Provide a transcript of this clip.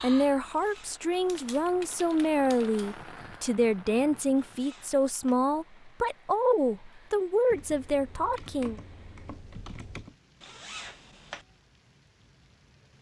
and their harp strings rung so merrily, to their dancing feet so small. But oh, the words of their talking!